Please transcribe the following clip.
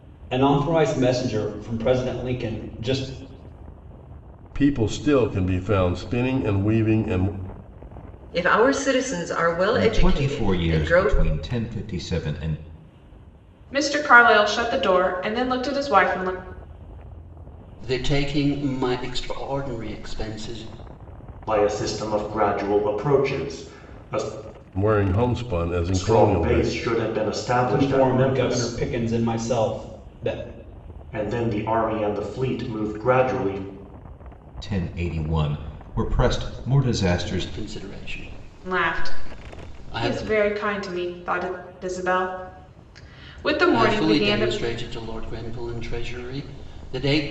An authorized messenger from President Lincoln just... People still can be found spinning and weaving and... If our citizens are well educated... 24 years between 1057 and... Mr. Carlyle shut the door and then looked at his wife and looked... They're taking my extraordinary expenses. By a system of gradual approaches. Wearing homespun as in colonial days should have been established at Memphis. Governor Pickens and myself. And then the army and the fleet moved gradually. 1081 were pressed more disasters. Consideration. Laughed. He is very kind to me, thought Isabel. With the morning began... I fully demonstrated to Lord Grenville and Treasury the date